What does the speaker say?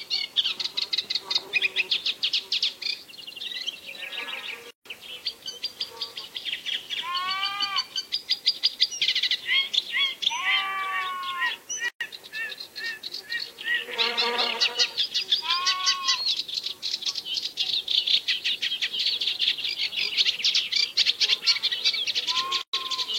(no speech)